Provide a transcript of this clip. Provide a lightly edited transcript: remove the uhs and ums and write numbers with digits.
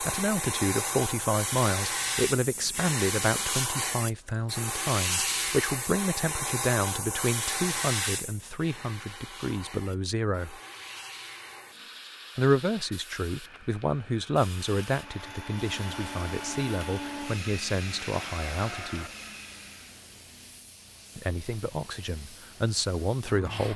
At an altitude of 45 miles, it will have expanded about 25,000 times, which will bring the temperature down to between 200 and 300 degrees below zero. And the reverse is true with one whose lungs are adapted to the conditions we find at sea level when he ascends to a higher altitude. Anything but oxygen, and so on through the whole